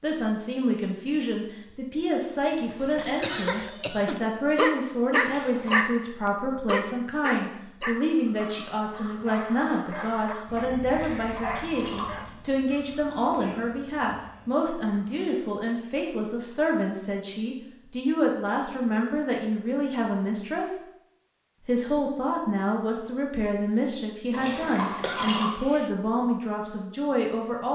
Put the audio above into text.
This unseemly confusion the pious Psyche put an end to by separating and sorting everything to its proper place and kind, believing that she ought to neglect none of the gods, but endeavored by her piety to engage them all in her behalf. "Most undutiful and faithless of servants," said she, "do you at last remember that you really have a mistress?" His whole thought now was to repair the mischief he had done, and he poured the balmy drops of joy over all